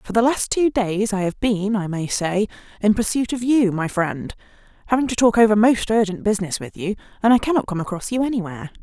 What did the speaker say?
For the last 2 days I have been, I may say, in pursuit of you, my friend, having to talk over most urgent business with you, and I cannot come across you anywhere.